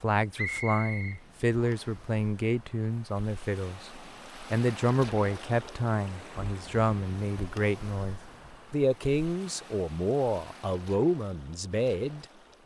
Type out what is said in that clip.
Flags were flying, fiddlers were playing gay tunes on their fiddles, and the drummer boy kept time on his drum and made a great noise. "The king's or more a Roman's bed,"